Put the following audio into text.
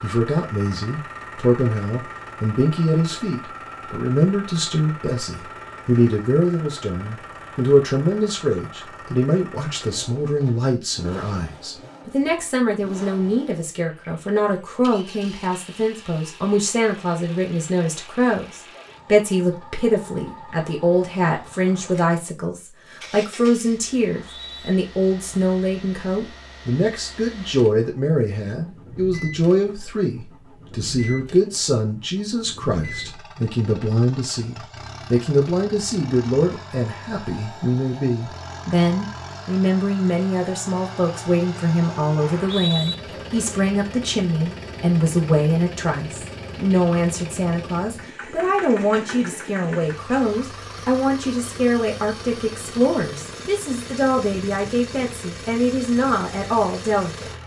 He forgot Maisie, Torpenhow, and Binky at his feet, but remembered to stir Bessie, who needed very little stirring, into a tremendous rage, that he might watch the smoldering lights in her eyes. But the next summer there was no need of a scarecrow, for not a crow came past the fence post on which Santa Claus had written his notice to crows. Betsy looked pitifully at the old hat fringed with icicles, like frozen tears, and the old snow-laden coat. The next good joy that Mary had, it was the joy of 3, to see her good son, Jesus Christ, making the blind to see. Making the blind to see, good Lord, and happy we may be. Then, remembering many other small folks waiting for him all over the land, he sprang up the chimney and was away in a trice. No, answered Santa Claus, but I don't want you to scare away crows. I want you to scare away Arctic explorers. This is the doll baby I gave Betsy, and it is not at all delicate.